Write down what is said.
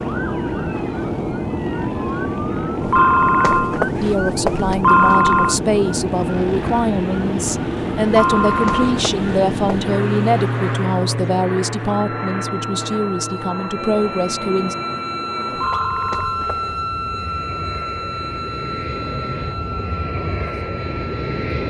Fear of supplying the margin of space above all requirements, and that on their completion they are found wholly inadequate to house the various departments which mysteriously come into progress